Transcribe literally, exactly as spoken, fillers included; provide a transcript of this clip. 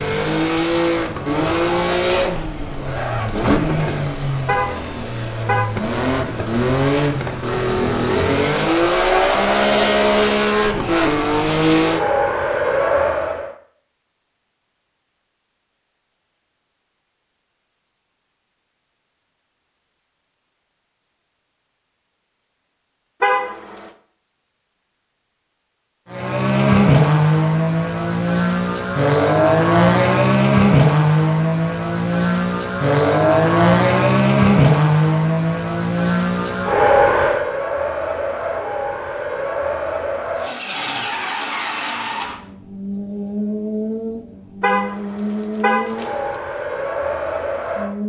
(no speech)